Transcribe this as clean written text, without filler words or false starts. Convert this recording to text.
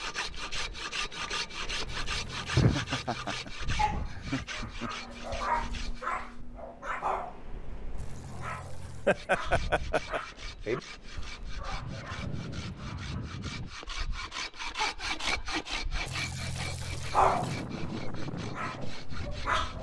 Hey.